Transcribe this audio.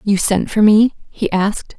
"You sent for me?" he asked.